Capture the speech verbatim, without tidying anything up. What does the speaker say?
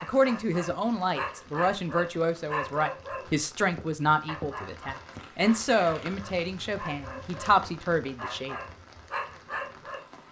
According to his own lights, the Russian virtuoso was right. His strength was not equal to the task. And so, imitating Chopin, he topsy-turvied the shape.